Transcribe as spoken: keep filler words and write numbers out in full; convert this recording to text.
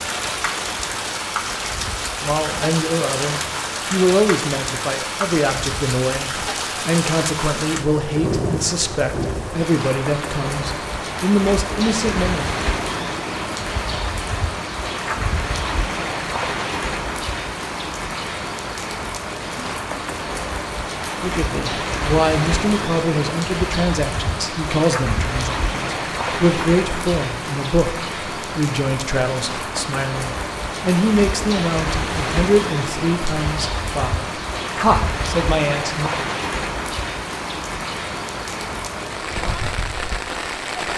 While anger or other, you will always magnify every object in the way, and consequently will hate and suspect everybody that comes in the most innocent manner. Wickedly, why Mister Micawber has entered the transactions, he calls them transactions, with great form in a book, rejoined Traddles, smiling, and he makes the amount a hundred and three times five. Ha! Said my aunt.